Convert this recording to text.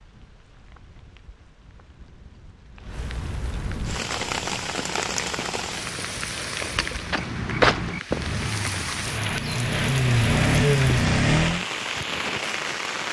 (no speech)